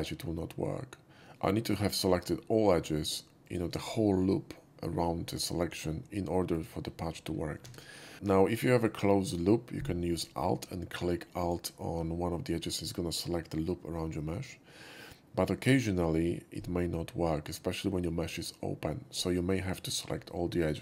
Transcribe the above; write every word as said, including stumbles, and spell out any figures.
it will not work. I need to have selected all edges, you know, the whole loop around the selection in order for the patch to work. Now, if you have a closed loop, you can use Alt and click Alt on one of the edges. It's going to select the loop around your mesh. But occasionally it may not work, especially when your mesh is open. So you may have to select all the edges.